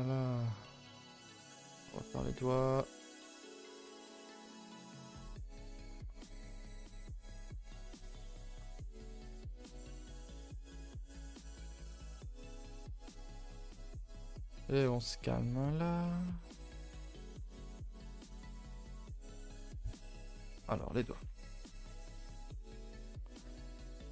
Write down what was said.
Voilà. On va faire les doigts. Et on se calme là. Alors les doigts.